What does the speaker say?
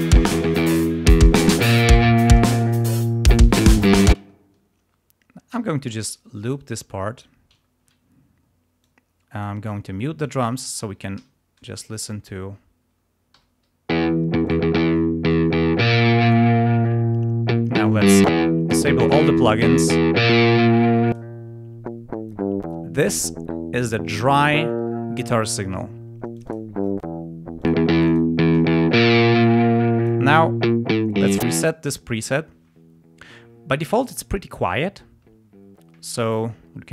I'm going to just loop this part. I'm going to mute the drums so we can just listen to. Now let's disable all the plugins. This is the dry guitar signal. Now let's reset this preset. By default it's pretty quiet, so we can